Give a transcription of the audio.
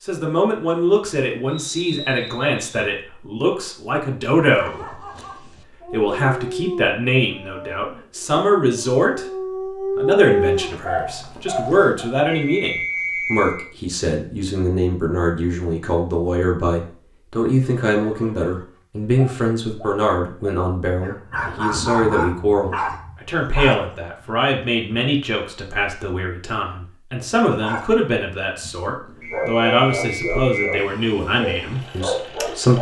says the moment one looks at it, one sees at a glance that it looks like a dodo. It will have to keep that name, no doubt. Summer Resort? Another invention of hers. Just words without any meaning. Mark, he said, using the name Bernard usually called the lawyer by, don't you think I am looking better? And being friends with Bernard, went on Beryl, he is sorry that we quarreled. I turned pale at that, for I have made many jokes to pass the weary time, and some of them could have been of that sort, though I had honestly supposed that they were new when I made them.